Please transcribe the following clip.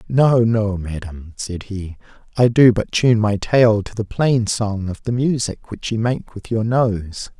"No, no, madam," said he, "I do but tune my tail to the plain song of the music which ye make with your nose."